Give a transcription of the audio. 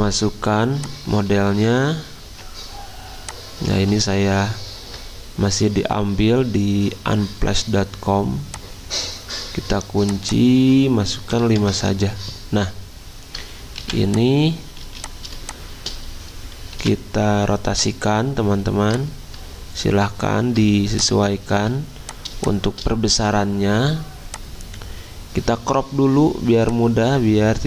masukkan modelnya. Nah, ini saya masih diambil di unplash.com. Kita kunci, masukkan 5 saja. Nah, ini kita rotasikan teman-teman. Silahkan disesuaikan untuk perbesarannya. Kita crop dulu biar mudah, biar